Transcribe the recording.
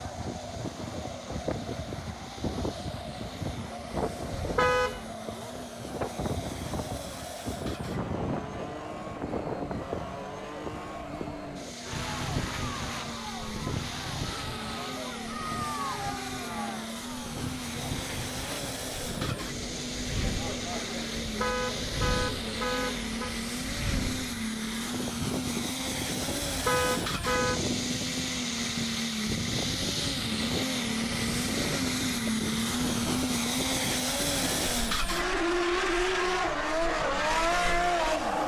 (no speech)